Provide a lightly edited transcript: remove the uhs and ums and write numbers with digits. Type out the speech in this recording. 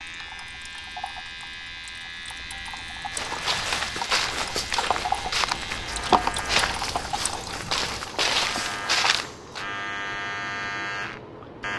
(no speech)